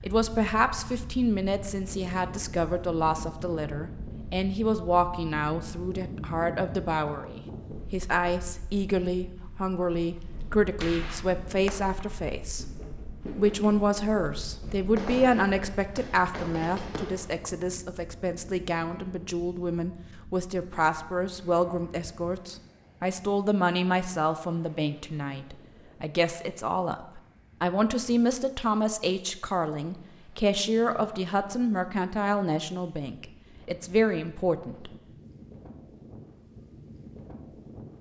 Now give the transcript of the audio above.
It was perhaps 15 minutes since he had discovered the loss of the litter, and he was walking now through the heart of the Bowery. His eyes eagerly, hungrily, critically swept face after face. Which one was hers? There would be an unexpected aftermath to this exodus of expensively gowned and bejeweled women with their prosperous, well-groomed escorts. I stole the money myself from the bank tonight. I guess it's all up. I want to see Mr. Thomas H. Carling, cashier of the Hudson Mercantile National Bank. It's very important.